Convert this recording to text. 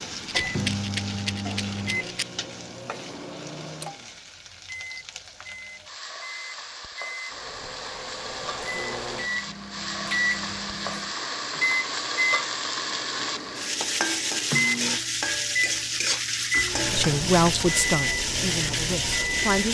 Ralph would start, even at a risk, trying to